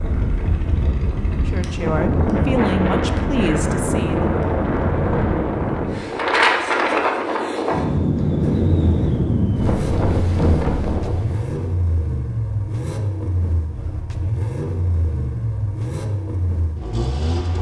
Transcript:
Churchyard, feeling much pleased to see them.